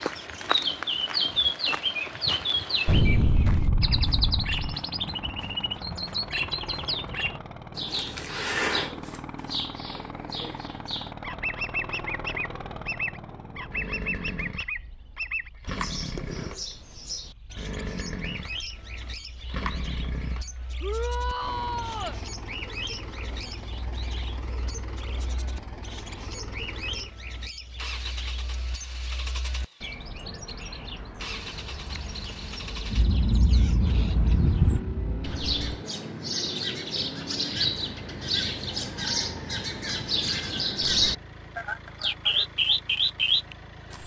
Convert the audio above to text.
(no speech)